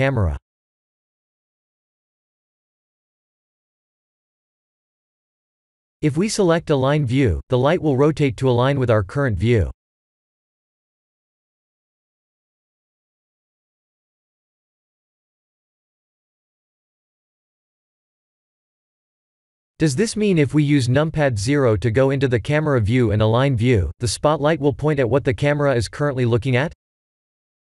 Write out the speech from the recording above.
camera. If we select Align View, the light will rotate to align with our current view. Does this mean if we use numpad 0 to go into the camera view and align view, the spotlight will point at what the camera is currently looking at?